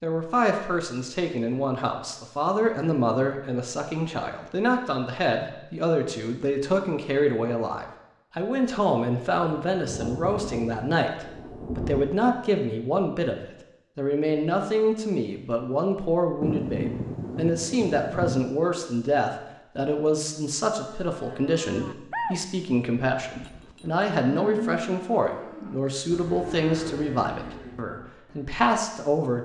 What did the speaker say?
There were 5 persons taken in one house, the father and the mother and a sucking child. They knocked on the head, the other 2 they took and carried away alive. I went home and found venison roasting that night, but they would not give me 1 bit of it. There remained nothing to me but 1 poor wounded babe, and it seemed at present worse than death, that it was in such a pitiful condition, bespeaking compassion, and I had no refreshing for it, nor suitable things to revive it, and passed over